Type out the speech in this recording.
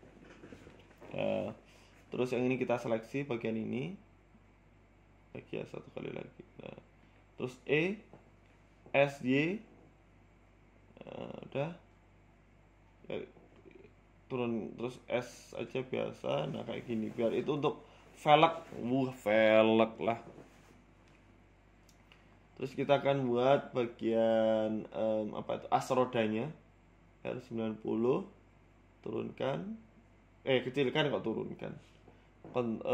Terus yang ini kita seleksi bagian ini, bagian satu kali lagi. Terus E, S, Y, udah turun terus S aja biasa. Nah kayak gini, biar itu untuk velg, velg lah. Terus kita akan buat bagian as rodanya R90, turunkan, kecilkan kok turunkan.